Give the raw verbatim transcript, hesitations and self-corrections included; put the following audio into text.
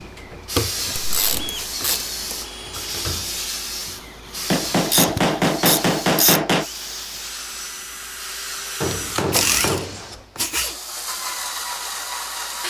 (no speech)